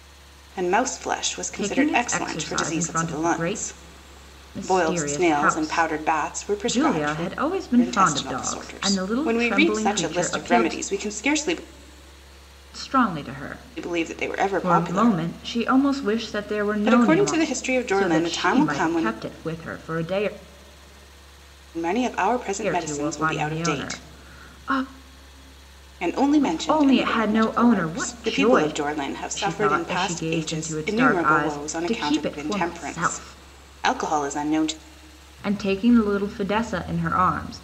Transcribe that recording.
and mouse flesh was considered excellent for diseases of the lungs. Boiled snails and powdered bats were prescribed Julia had always been fond of dogs, and the little when we read such a list of remedies, we can scarcely strongly to her. Believe that they were ever popular. For a moment, she almost wished that there were no. But according to the history of Dore lyn, the time will come when kept it with her for a day or many of our present medicines will be out of date, and only mentioned. Only it had no owner. What the people of Dore lyn have suffered in past ages innumerable woes on account of intemperance. Alcohol is unknown to. And taking the little Fidessa in her arms,